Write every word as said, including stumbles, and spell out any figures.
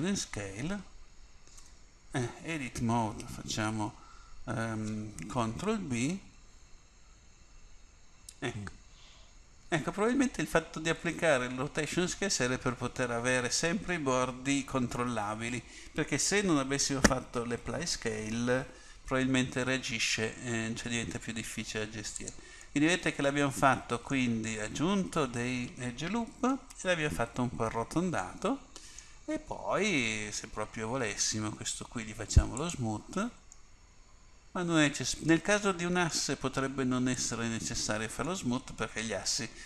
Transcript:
in scale, eh, edit mode, facciamo um, control B, ecco. Ecco, probabilmente il fatto di applicare il rotation scale serve per poter avere sempre i bordi controllabili, perché se non avessimo fatto l'apply scale probabilmente reagisce, eh, cioè diventa più difficile da gestire. Quindi vedete che l'abbiamo fatto, quindi aggiunto dei edge loop e l'abbiamo fatto un po' arrotondato, e poi se proprio volessimo questo qui gli facciamo lo smooth, ma non è nel caso di un asse potrebbe non essere necessario fare lo smooth perché gli assi